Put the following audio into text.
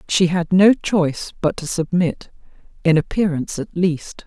She had no choice but to submit, in appearance at least.